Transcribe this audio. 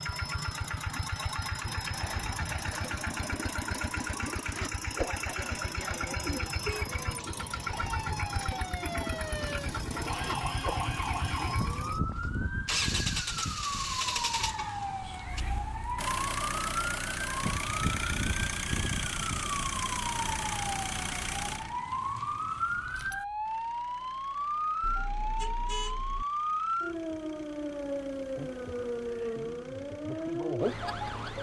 (no speech)